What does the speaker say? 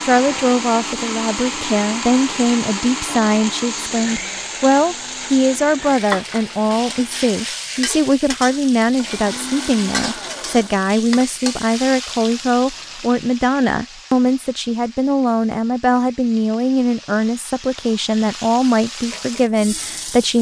Charlotte drove off with elaborate care. Then came a deep sigh and she exclaimed, "Well, he is our brother, and all is safe." "You see, we could hardly manage without sleeping there," said Guy. "We must sleep either at Colicos or at Madonna." Moments that she had been alone, Amabel had been kneeling in an earnest supplication that all might be forgiven, that she